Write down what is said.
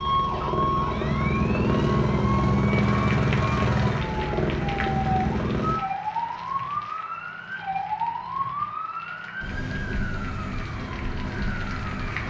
(no speech)